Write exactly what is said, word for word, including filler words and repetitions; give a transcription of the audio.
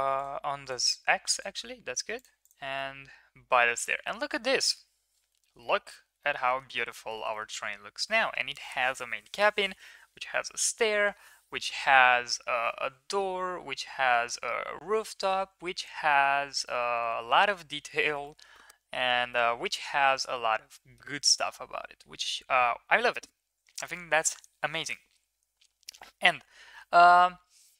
uh, on this X, actually. That's good. And buy this there. And look at this. Look at how beautiful our train looks now. And it has a main cabin, which has a stair, which has uh, a door, which has a rooftop, which has uh, a lot of detail, and uh, which has a lot of good stuff about it, which uh, I love it. I think that's amazing. And um,